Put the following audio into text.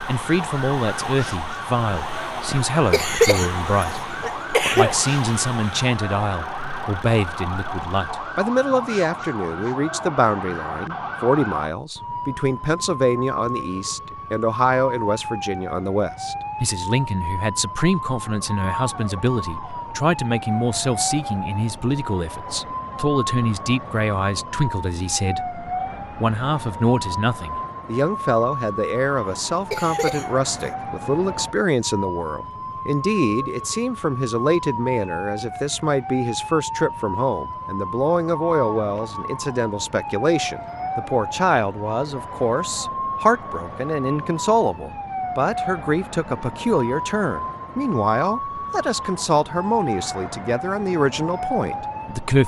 and freed from all that's earthy, vile, seems hallowed, pure and bright, like scenes in some enchanted isle, or bathed in liquid light. By the middle of the afternoon, we reached the boundary line, 40 miles, between Pennsylvania on the east and Ohio and West Virginia on the west. Mrs. Lincoln, who had supreme confidence in her husband's ability, tried to make him more self-seeking in his political efforts. Tall attorney's deep grey eyes twinkled as he said, "One half of naught is nothing." The young fellow had the air of a self-confident rustic with little experience in the world. Indeed, it seemed from his elated manner as if this might be his first trip from home, and the blowing of oil wells an incidental speculation. The poor child was, of course, heartbroken and inconsolable, but her grief took a peculiar turn. Meanwhile, let us consult harmoniously together on the original point. The